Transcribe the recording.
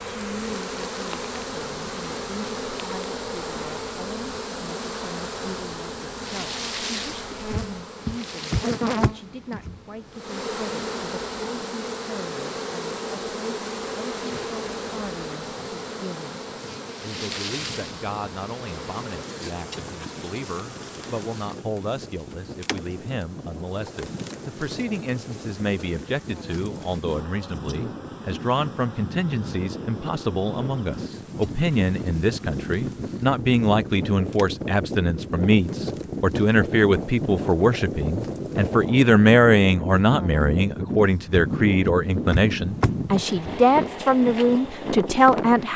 그래서 일단은 음식 가족들이랑 kind of interact itself, he wished to have an evening but she did not quite give him credit for the closeness terms as opposed to uncontrolled tardiness of his feelings. Is a belief that God not only abominates the act of the disbeliever, but will not hold us guiltless if we leave him unmolested. The preceding instances may be objected to, although unreasonably, as drawn from contingencies impossible among us. Opinion in this country, not being likely to enforce abstinence from meats, or to interfere with people for worshiping, and for either marrying or not marrying according to their creed or inclination. As she danced from the room to tell Aunt